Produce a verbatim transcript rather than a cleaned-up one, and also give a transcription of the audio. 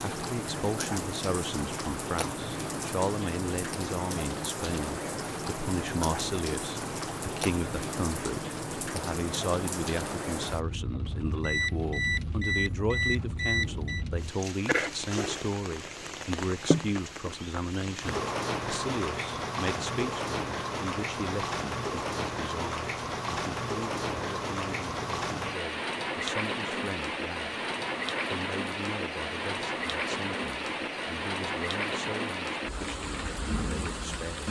After the expulsion of the Saracens from France, Charlemagne led his army into Spain to punish Marsilius, the king of that country, for having sided with the African Saracens in the late war. Under the adroit lead of counsel, they told each the same story and were excused cross-examination. Marsilius made a speech for them in which he left them to confess his honour and concluded by recommending the son of his friend Gad, whom they would know by the best he had sent him, and who was the only soul in the Christians whom they would spare.